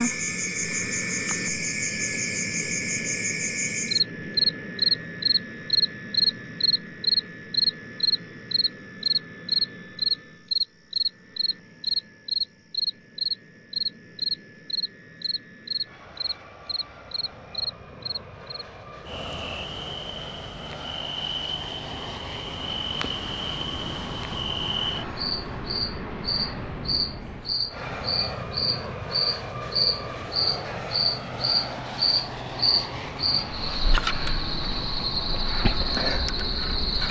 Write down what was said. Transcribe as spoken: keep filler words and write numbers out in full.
(no speech)